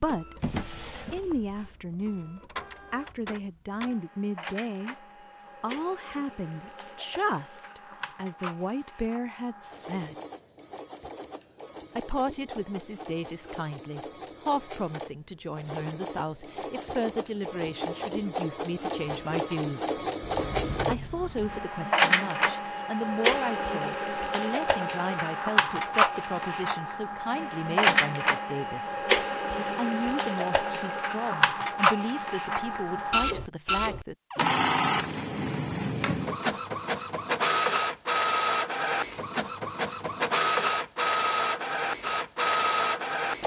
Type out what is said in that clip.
But in the afternoon, after they had dined at midday, all happened just as the White Bear had said. I parted with Mrs. Davis kindly, half promising to join her in the south if further deliberation should induce me to change my views. I thought over the question much, and the more I thought, the less inclined I felt to accept the proposition so kindly made by Mrs. Davis. I knew the North to be strong, and believed that the people would fight for the flag that...